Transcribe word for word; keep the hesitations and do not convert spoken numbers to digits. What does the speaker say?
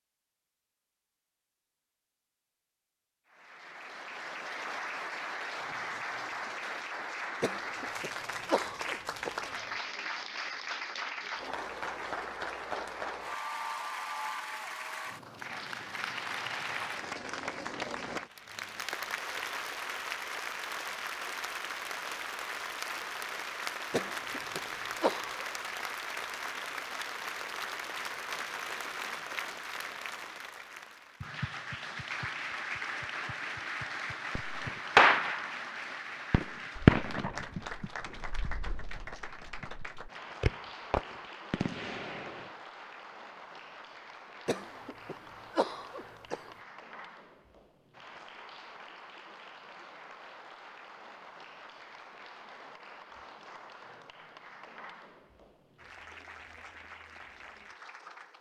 (no speech)